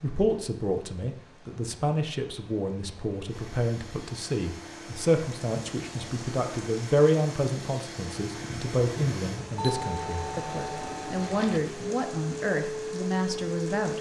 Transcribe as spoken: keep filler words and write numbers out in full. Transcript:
Reports are brought to me that the Spanish ships of war in this port are preparing to put to sea, a circumstance which must be productive of very unpleasant consequences to both England and this country. The clerk, and wondered what on earth the master was about.